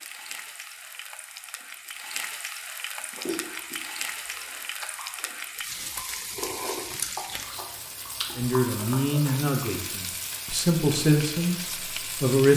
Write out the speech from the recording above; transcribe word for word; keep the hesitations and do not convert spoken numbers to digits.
Under the mean allegation, simple citizen of a